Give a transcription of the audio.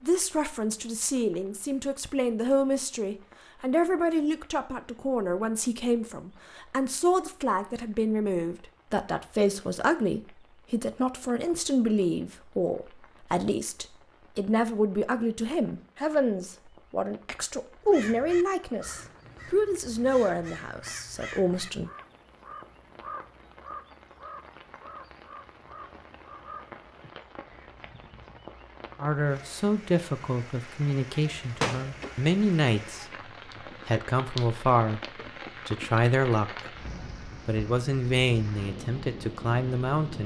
This reference to the ceiling seemed to explain the whole mystery, and everybody looked up at the corner whence he came from, and saw the flag that had been removed. That that face was ugly, he did not for an instant believe, or, at least, it never would be ugly to him. Heavens, what an extraordinary likeness! Prudence is nowhere in the house, said Ormiston. Harder, so difficult with communication to her. Many knights had come from afar to try their luck, but it was in vain they attempted to climb the mountain.